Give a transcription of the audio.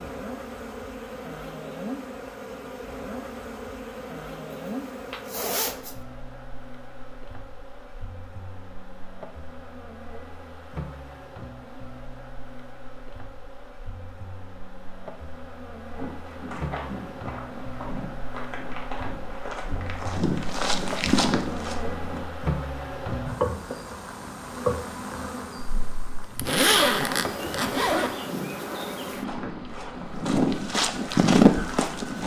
(no speech)